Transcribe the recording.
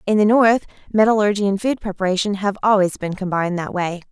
In the North, metallurgy and food preparation have always been combined that way.